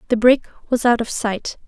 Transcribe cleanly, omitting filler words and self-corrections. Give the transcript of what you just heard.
The brick was out of sight.